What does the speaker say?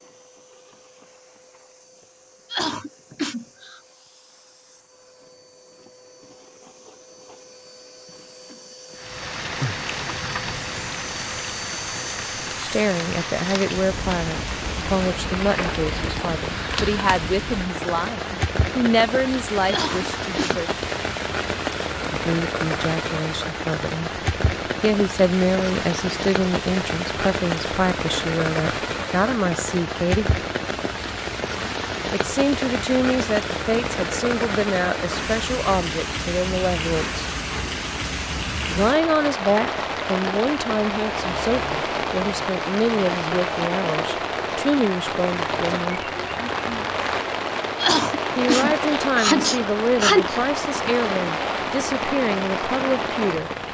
Staring at the agate-ware planet upon which the mutton face was harbored. But he had with him his lion, who never in his life wished to desert him. He breathed an ejaculation fervently. Yet he said merely as he stood in the entrance, puffing his pipe as she rode up, "Not in my seat, Katie." It seemed to the Toomeys that the fates had singled them out as special objects for their malevolence. Lying on his back, on one time handsome sofa, where he spent many of his waking hours, Toomey responded warmly. He arrived in time to see the lid of the priceless heirloom disappearing in a puddle of pewter,